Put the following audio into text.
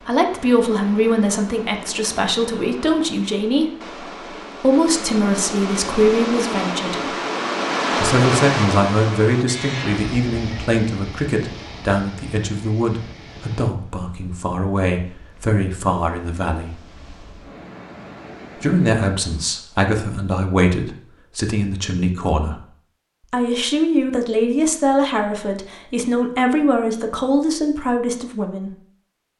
I like to be awful hungry when there's something extra special to eat, don't you, Janie? Almost timorously this query was ventured. For several seconds I heard very distinctly the evening plaint of a cricket down at the edge of the wood, a dog barking far away, very far in the valley. During their absence, Agatha and I waited, sitting in the chimney corner. I assure you that Lady Estella Hereford is known everywhere as the coldest and proudest of women.